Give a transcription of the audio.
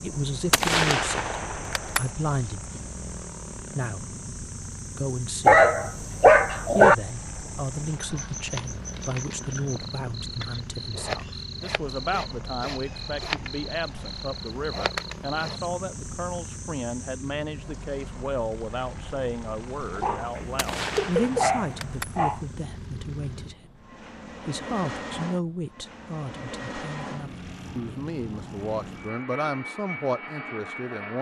It was as if the Lord said, I blinded them. Now, go and see. Here then are the links of the chain by which the Lord bound the man to himself. This was about the time we expected to be absent up the river, and I saw that the Colonel's friend had managed the case well without saying a word out loud. Within sight of the fearful death that awaited him, his heart was no whit ardent in pain of another. Excuse me, Mr. Washburn, but I'm somewhat interested in